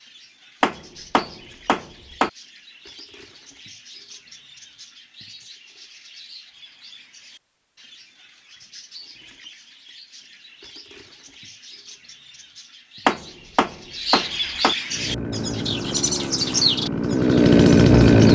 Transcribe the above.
(no speech)